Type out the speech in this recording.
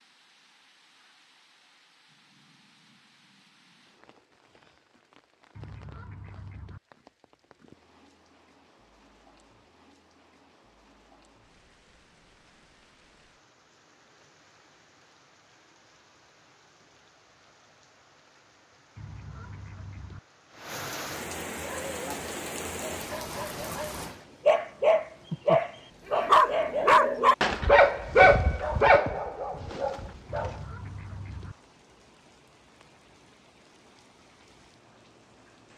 (no speech)